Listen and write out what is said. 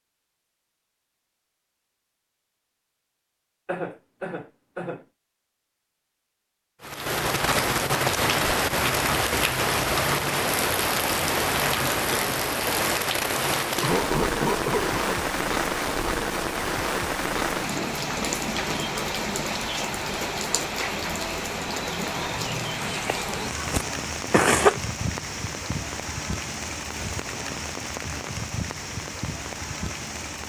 (no speech)